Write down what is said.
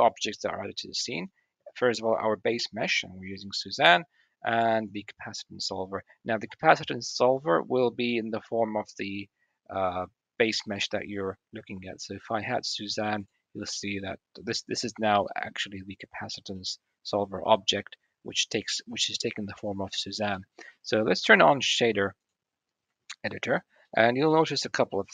objects that are added to the scene. First of all, our base mesh, and we're using Suzanne, and the capacitance solver. Now, the capacitance solver will be in the form of the base mesh that you're looking at. So if I had Suzanne, you'll see that this is now actually the capacitance solver object, which is taking the form of Suzanne. So let's turn on shader editor, and you'll notice a couple of